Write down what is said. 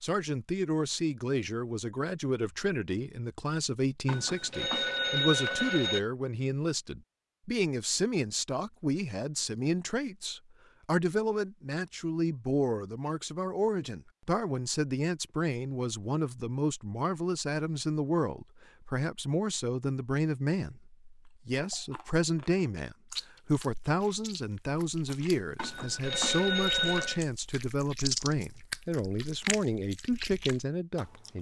Sergeant Theodore C. Glazier was a graduate of Trinity in the class of 1860 and was a tutor there when he enlisted. Being of simian stock, we had simian traits. Our development naturally bore the marks of our origin. Darwin said the ant's brain was one of the most marvelous atoms in the world, perhaps more so than the brain of man. Yes, of present-day man, who for thousands and thousands of years has had so much more chance to develop his brain. And only this morning ate 2 chickens and a duck in